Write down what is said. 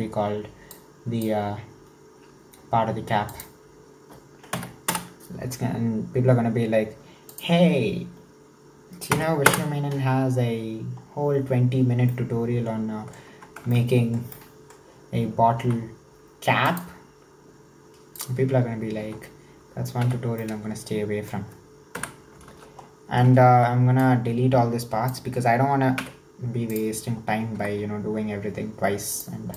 called the part of the cap. And people are gonna be like, hey, you know, Vishnu Menon has a whole 20-minute tutorial on making a bottle cap. People are gonna be like, that's one tutorial I'm gonna stay away from. And I'm gonna delete all these parts because I don't wanna be wasting time by, you know, doing everything twice. And